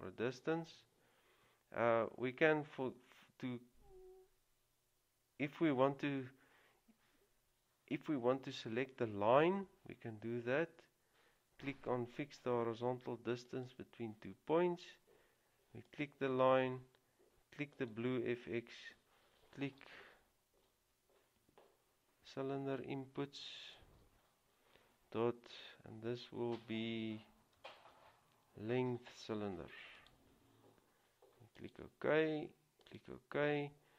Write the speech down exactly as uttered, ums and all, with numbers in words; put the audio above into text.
or distance. Uh, we can for to if we want to if we want to select the line, we can do that. Click on fix the horizontal distance between two points. We click the line, click the blue F X, click cylinder inputs dot, and this will be length cylinder. Click OK, click OK.